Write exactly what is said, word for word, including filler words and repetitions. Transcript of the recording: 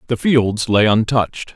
The fields lay untouched.